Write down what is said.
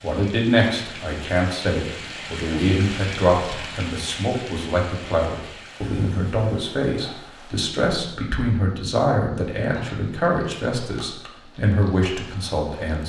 What I did next, I can't say, but the wind had dropped and the smoke was like a cloud, filling her daughter's face, distressed between her desire that Anne should encourage Festus and her wish to consult Anne's